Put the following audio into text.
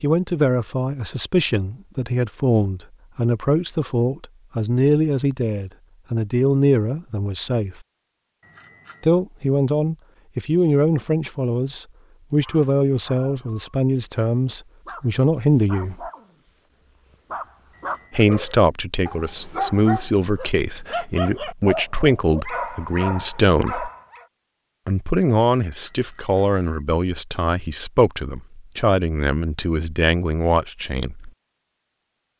He went to verify a suspicion that he had formed, and approached the fort as nearly as he dared, and a deal nearer than was safe. "Still," he went on, "if you and your own French followers wish to avail yourselves of the Spaniards' terms, we shall not hinder you." Haines stopped to take out a smooth silver case in which twinkled a green stone. And putting on his stiff collar and rebellious tie, he spoke to them, chiding them into his dangling watch chain.